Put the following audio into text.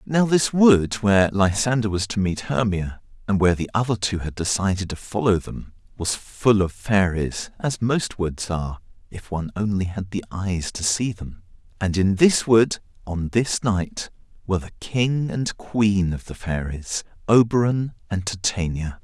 Now this wood where Lysander was to meet Hermia, and where the other two had decided to follow them, was full of fairies, as most woods are, if one only had the eyes to see them. And in this wood, on this night, were the king and queen of the fairies, Oberon and Titania.